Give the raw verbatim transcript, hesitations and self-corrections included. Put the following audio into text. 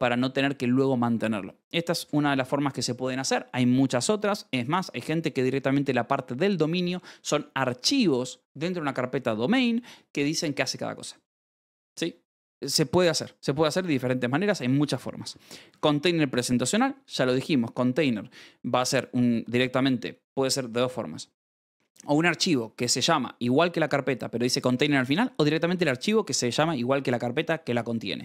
para no tener que luego mantenerlo. Esta es una de las formas que se pueden hacer. Hay muchas otras. Es más, hay gente que directamente la parte del dominio son archivos dentro de una carpeta domain que dicen que hace cada cosa. ¿Sí? Se puede hacer. Se puede hacer de diferentes maneras. Hay muchas formas. Container presentacional, ya lo dijimos. Container va a ser un, directamente, puede ser de dos formas. O un archivo que se llama igual que la carpeta, pero dice container al final, o directamente el archivo que se llama igual que la carpeta que la contiene.